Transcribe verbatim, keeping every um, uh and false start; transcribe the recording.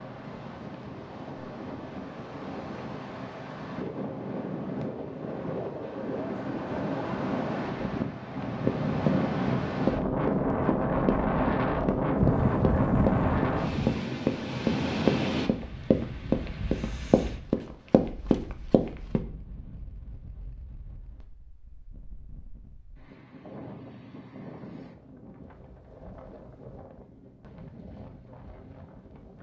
(no speech)